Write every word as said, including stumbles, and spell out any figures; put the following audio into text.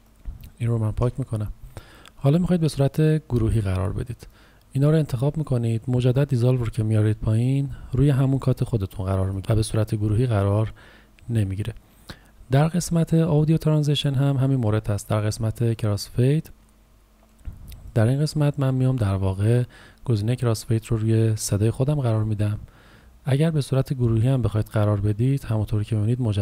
این رو من پاک میکنم. حالا میخواید به صورت گروهی قرار بدید. اینا رو انتخاب میکنید، مجدد دیزالو رو که میارید پایین روی همون کات خودتون قرار میگیره و به صورت گروهی قرار نمیگیره. در قسمت آودیو ترانزیشن هم همین مورد هست. در قسمت کراس فید، در این قسمت من میام در واقع گزینه کراس فید رو روی صدای خودم قرار میدم. اگر به صورت گروهی هم بخواید قرار بدید، همونطوری که میبینید